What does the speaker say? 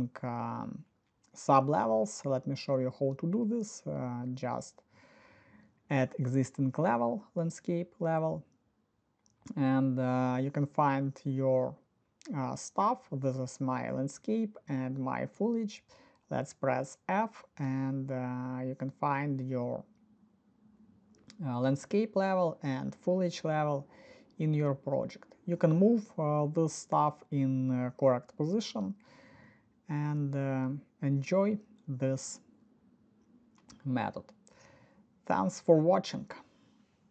sub-levels. Let me show you how to do this. Just add existing level, landscape level, and you can find your stuff. This is my landscape and my foliage. Let's press F, and you can find your landscape level and foliage level in your project. You can move this stuff in correct position and enjoy this method. Thanks for watching.